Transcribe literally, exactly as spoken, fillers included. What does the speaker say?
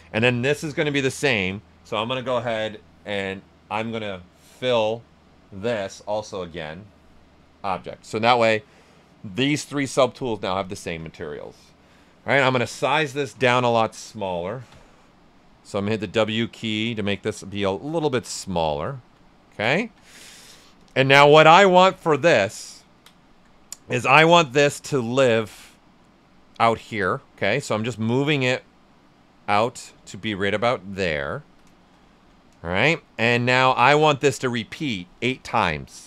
And then this is going to be the same. So I'm going to go ahead and I'm going to fill this also again, object. So that way, these three subtools now have the same materials. All right, I'm going to size this down a lot smaller. So I'm going to hit the W key to make this be a little bit smaller. Okay. And now what I want for this is I want this to live out here. Okay, so I'm just moving it out to be right about there. All right, and now I want this to repeat eight times.